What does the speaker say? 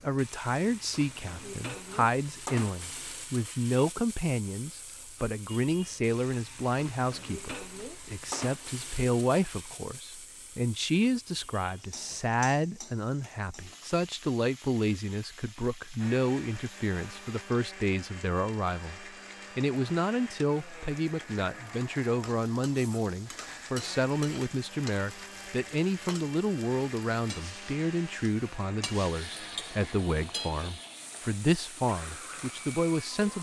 A retired sea captain hides inland with no companions but a grinning sailor and his blind housekeeper, except his pale wife, of course, and she is described as sad and unhappy. Such delightful laziness could brook no interference for the first days of their arrival, and it was not until Peggy McNutt ventured over on Monday morning for a settlement with Mr. Merrick that any from the little world around them dared intrude upon the dwellers at the Wegg farm. For this farm, which the boy was sensible